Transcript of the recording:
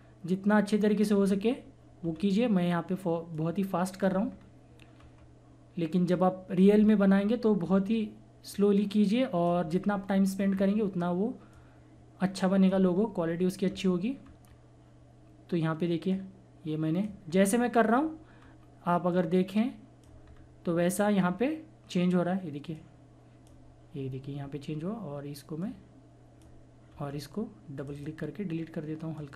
जितना अच्छे तरीके से हो सके वो कीजिए। मैं यहाँ पे बहुत ही फास्ट कर रहा हूँ, लेकिन जब आप रियल में बनाएंगे तो बहुत ही स्लोली कीजिए, और जितना आप टाइम स्पेंड करेंगे उतना वो अच्छा बनेगा, लोगो क्वालिटी उसकी अच्छी होगी। तो यहाँ पे देखिए ये मैंने जैसे मैं कर रहा हूँ आप अगर देखें तो वैसा यहाँ पे चेंज हो रहा है। ये देखिए यहाँ पे चेंज हुआ, और इसको मैं और इसको डबल क्लिक करके डिलीट कर देता हूँ हल्का।